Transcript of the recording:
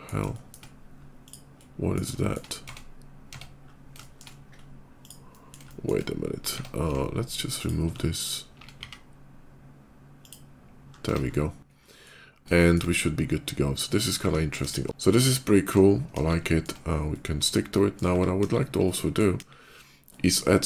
hell? What is that? Wait a minute. Let's just remove this. There we go. And we should be good to go. So this is kind of interesting. So this is pretty cool. I like it. We can stick to it. Now what I would like to also do is add